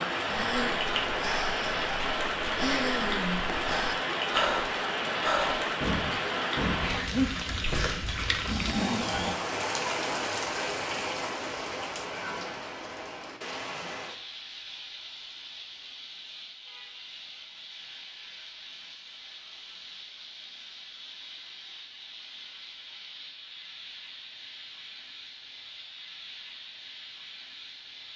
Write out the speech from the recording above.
(no speech)